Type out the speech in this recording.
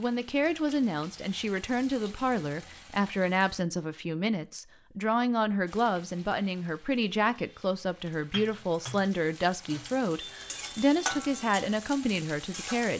When the carriage was announced and she returned to the parlour, after an absence of a few minutes, drawing on her gloves and buttoning her pretty jacket close up to her beautiful, slender, dusky throat, Denis took his hat and accompanied her to the carriage.